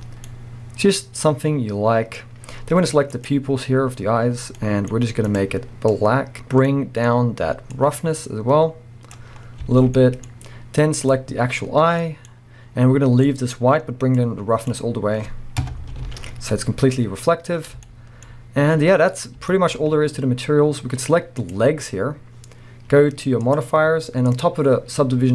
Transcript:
Just something you like. Then we're going to select the pupils here of the eyes, and we're just going to make it black. Bring down that roughness as well, a little bit. Then select the actual eye, and we're going to leave this white, but bring down the roughness all the way, so it's completely reflective. And yeah, that's pretty much all there is to the materials. We could select the legs here, go to your modifiers, and on top of the subdivision